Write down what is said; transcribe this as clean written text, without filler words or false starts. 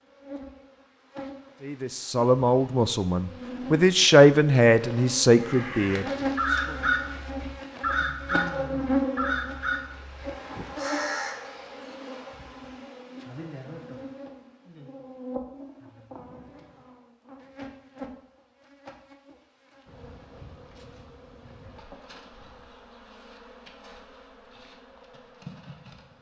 See this solemn old Mussulman, with his shaven head and his sacred beard.